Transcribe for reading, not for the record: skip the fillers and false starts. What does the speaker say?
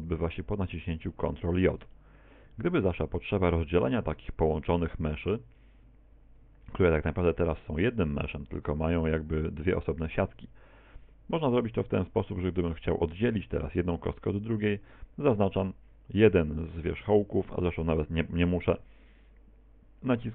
odbywa się po naciśnięciu Ctrl+J. Gdyby zaszła potrzeba rozdzielenia takich połączonych meszy, które tak naprawdę teraz są jednym meszem, tylko mają jakby dwie osobne siatki, można zrobić to w ten sposób, że gdybym chciał oddzielić teraz jedną kostkę od drugiej, zaznaczam jeden z wierzchołków, a zresztą nawet nie muszę naciskać